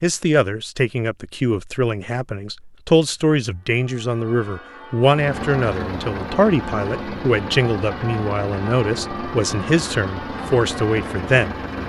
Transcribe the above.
It's the others, taking up the cue of thrilling happenings, told stories of dangers on the river, one after another, until the tardy pilot, who had jingled up meanwhile unnoticed, was in his turn forced to wait for them